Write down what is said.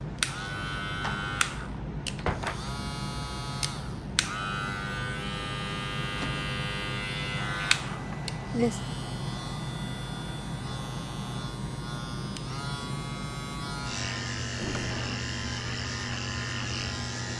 This.